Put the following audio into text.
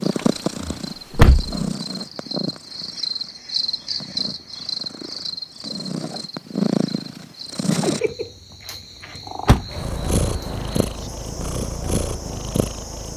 (no speech)